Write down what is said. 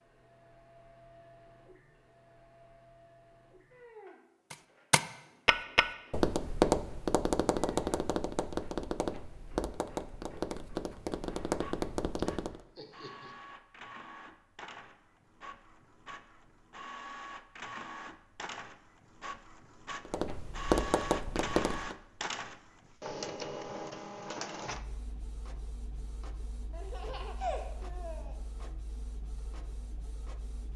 (no speech)